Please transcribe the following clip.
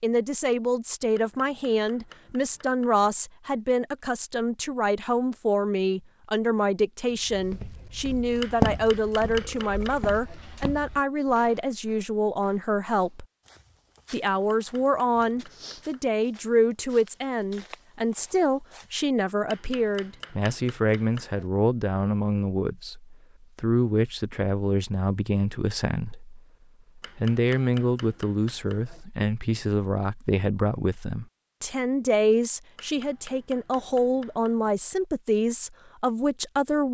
In the disabled state of my hand, Miss Dunross had been accustomed to write home for me, under my dictation. She knew that I owed a letter to my mother, and that I relied as usual on her help. The hours wore on, the day drew to its end, and still she never appeared. Massy fragments had rolled down among the woods, through which the travelers now began to ascend, and there mingled with the loose earth and pieces of rock they had brought with them. 10 days she had taken a hold on my sympathies of which other